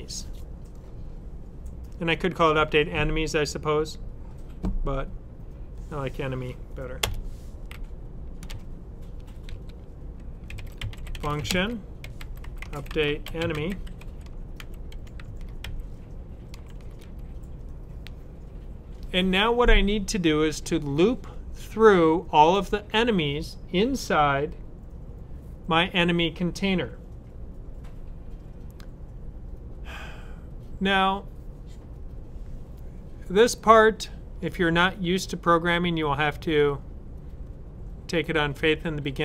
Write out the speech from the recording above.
And I could call it update enemies, I suppose, but I like enemy better. Function, update enemy. And now what I need to do is to loop through all of the enemies inside my enemy container. Now, this part, if you're not used to programming, you will have to take it on faith in the beginning.